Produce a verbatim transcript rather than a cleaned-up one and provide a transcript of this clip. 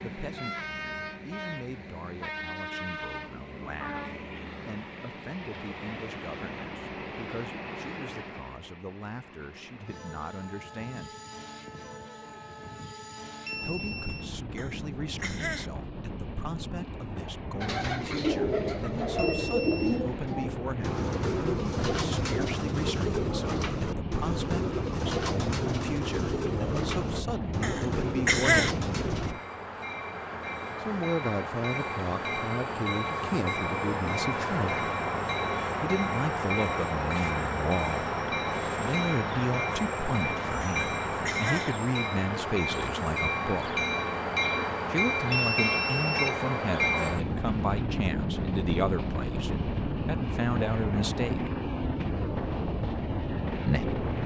The peasant even made Darya Alexandrovna laugh, and offended the English governess, because she was the cause of the laughter she did not understand. Toby could scarcely restrain himself at the prospect of this golden future that had so suddenly opened before him. Toby could scarcely restrain himself at the prospect of this golden future that had so suddenly opened before him. Somewhere about five o'clock, Pod came into camp with a good mess of trout. He didn't like the look of Marine and Wall. They were a deal too quiet for him, and he could read men's faces like a book. She looked to him like an angel from heaven that had come by chance into the other place and hadn't found out her mistake. Nay,